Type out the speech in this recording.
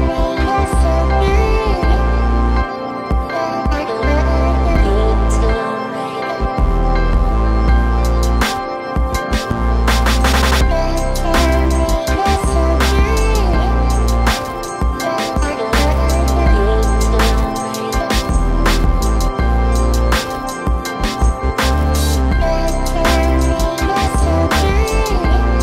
(no speech)